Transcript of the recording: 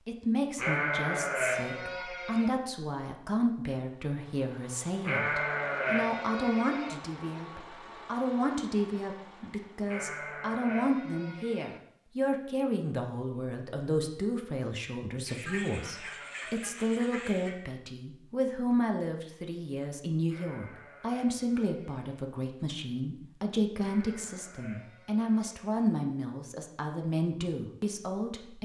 It makes me just sick, and that's why I can't bear to hear her say it. No, I don't want to divvy up. I don't want to divvy up because I don't want them here. You're carrying the whole world on those two frail shoulders of yours. It's the little girl Betty, with whom I lived 3 years in New York. I am simply a part of a great machine, a gigantic system, and I must run my mills as other men do. She's old